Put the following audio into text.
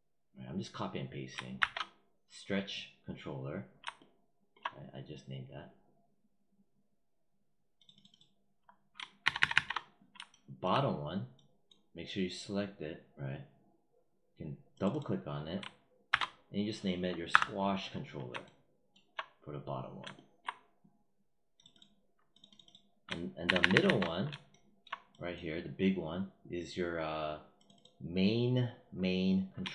Right, I'm just copy and pasting. Stretch controller. Right, I just named that. Bottom one, make sure you select it, right? You can double click on it, and you just name it your squash controller for the bottom one. And the middle one, right here, the big one, is your main controller.